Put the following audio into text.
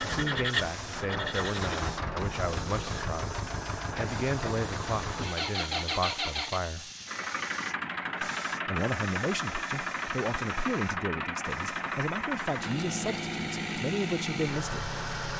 soon came back, saying that there were none, at which I was much surprised, and began to lay the cloth for my dinner in the box by the fire. On the other hand, the motion picture, though often appearing to deal with these things, as a matter of fact uses substitutes, many of which have been listed.